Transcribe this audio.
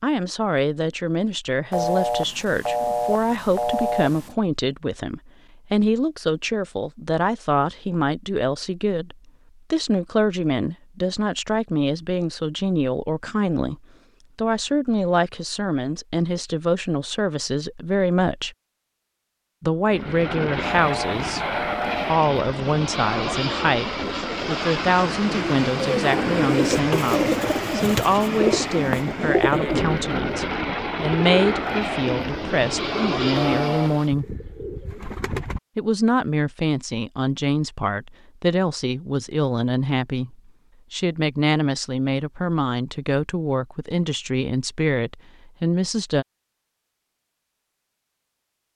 I am sorry that your minister has left his church, for I hope to become acquainted with him, and he looked so cheerful that I thought he might do Elsie good. This new clergyman does not strike me as being so genial or kindly, though I certainly like his sermons and his devotional services very much. The white regular houses, all of one size and height, with their thousands of windows exactly on the same model, seemed always staring her out of countenance, and made her feel depressed even in the early morning. It was not mere fancy on Jane's part that Elsie was ill and unhappy. She had magnanimously made up her mind to go to work with industry and spirit, and Mrs. Dunn